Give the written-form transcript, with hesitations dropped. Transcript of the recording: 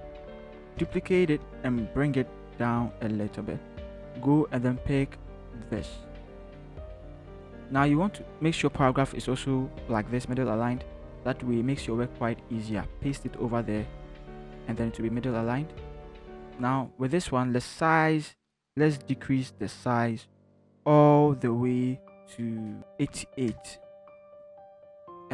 duplicate it and bring it down a little bit. Go and then pick this. Now you want to make sure paragraph is also like this, middle aligned. That way it makes your work quite easier. Paste it over there and then it will be middle aligned. Now with this one, the size, let's decrease the size all the way to 88.